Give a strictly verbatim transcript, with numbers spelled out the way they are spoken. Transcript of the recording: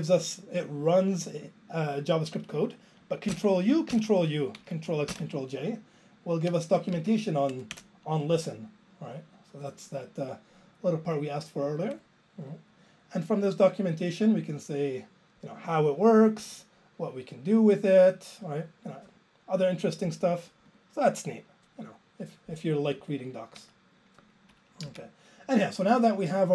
gives us, it runs uh, JavaScript code, but Control U, Control U, Control X, Control J will give us documentation on on listen, right? So that's that uh, little part we asked for earlier. Right? And from this documentation, we can say, you know, how it works, what we can do with it, right? You know, other interesting stuff. So that's neat, you know, if if you like reading docs. Okay. Anyhow, so now that we have